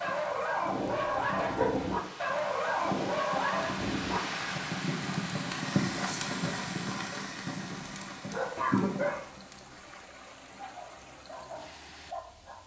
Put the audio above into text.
(no speech)